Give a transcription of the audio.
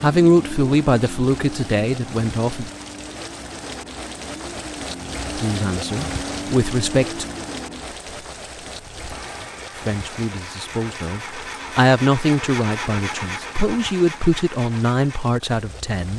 Having ruled fully by the felucca today that went off his answer with respect French food is disposed of, I have nothing to write by the chance. Suppose you would put it on 9 parts out of 10.